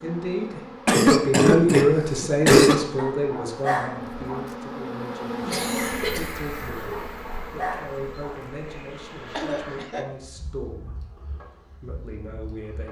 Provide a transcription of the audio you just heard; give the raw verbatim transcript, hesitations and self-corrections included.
Indeed, it would be no error to say that this building was one field to the imagination. It carried both imagination and judgment by storm. But we know we're